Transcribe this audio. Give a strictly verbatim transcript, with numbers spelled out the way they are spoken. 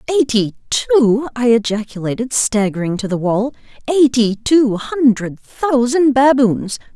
Eighty-two! I ejaculated, staggering to the wall. Eighty-two hundred thousand baboons!